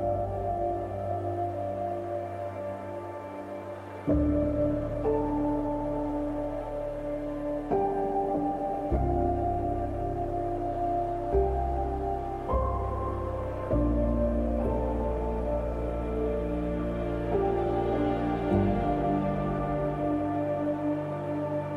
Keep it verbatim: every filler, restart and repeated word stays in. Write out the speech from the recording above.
(no speech)